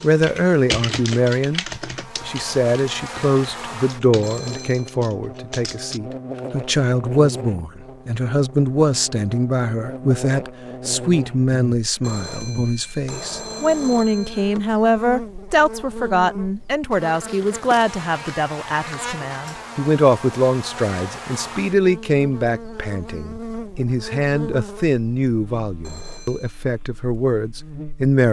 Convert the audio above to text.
"Rather early, aren't you, Marion?" she said as she closed the door and came forward to take a seat. Her child was born, and her husband was standing by her with that sweet, manly smile on his face. When morning came, however, doubts were forgotten, and Twardowski was glad to have the devil at his command. He went off with long strides and speedily came back panting, in his hand a thin new volume. The effect of her words in Marion